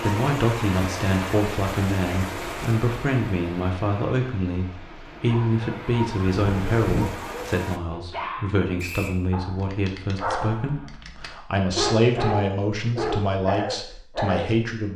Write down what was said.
Then why doth he not stand forth like a man, and befriend me and my father openly, even if it be to his own peril? Said Miles, reverting stubbornly to what he had first spoken. I am a slave to my emotions, to my likes, to my hatred of